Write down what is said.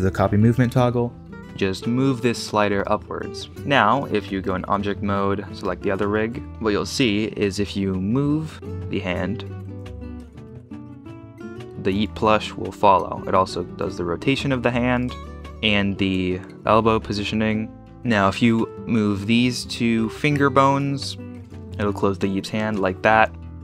the copy movement toggle. Just move this slider upwards. Now, if you go in object mode, select the other rig, what you'll see is if you move the hand, the Yeet plush will follow. It also does the rotation of the hand and the elbow positioning. Now, if you move these two finger bones, it'll close the Yeet's hand like that.